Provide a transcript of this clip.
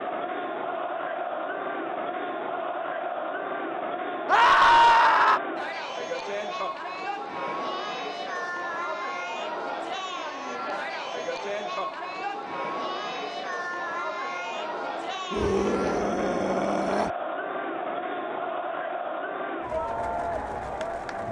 (no speech)